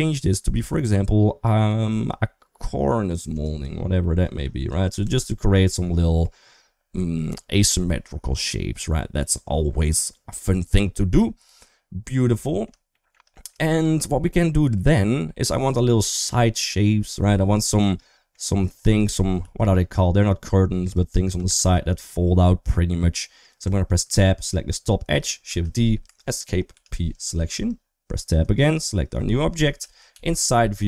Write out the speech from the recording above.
change this to be, for example, a cornice molding, whatever that may be, right? So just to create some little asymmetrical shapes, right? That's always a fun thing to do. Beautiful. And what we can do then is I want a little side shapes, right? I want some things, what are they called? They're not curtains, but things on the side that fold out pretty much. So I'm going to press tab, select this top edge, shift D, escape P selection, press tab again, select our new object, inside view.